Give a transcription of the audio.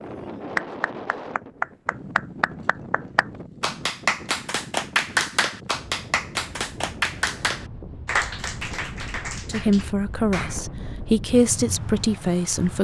To him for a caress. He kissed its pretty face and